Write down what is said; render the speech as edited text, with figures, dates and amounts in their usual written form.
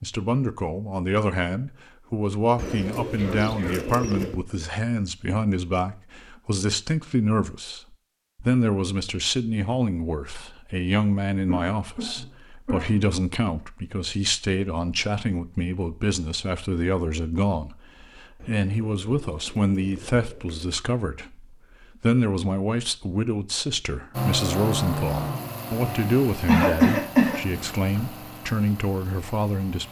Mr. Bundercombe, on the other hand, who was walking up and down the apartment with his hands behind his back, was distinctly nervous. Then there was Mr. Sidney Hollingworth, a young man in my office, but he doesn't count because he stayed on chatting with me about business after the others had gone, and he was with us when the theft was discovered. Then there was my wife's widowed sister, Mrs. Rosenthal. "What to do with him, Daddy?" she exclaimed, turning toward her father in despair.